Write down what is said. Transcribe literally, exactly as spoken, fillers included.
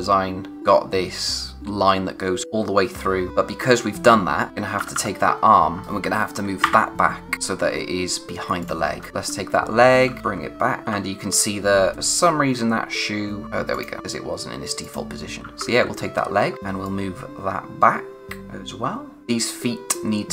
design got this line that goes all the way through, but because we've done that, we're gonna have to take that arm and we're gonna have to move that back so that it is behind the leg. Let's take that leg, bring it back, and you can see that for some reason that shoe, oh there we go, because it wasn't in its default position. So yeah, we'll take that leg and we'll move that back as well. These feet need